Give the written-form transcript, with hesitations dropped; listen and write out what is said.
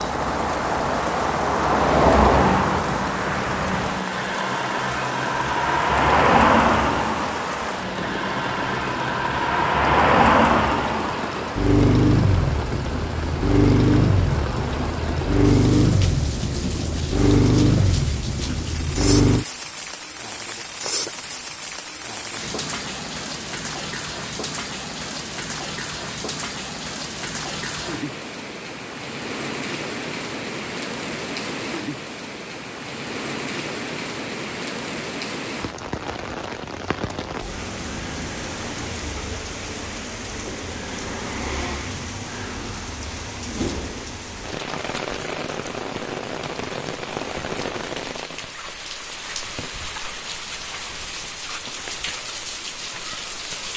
(no speech)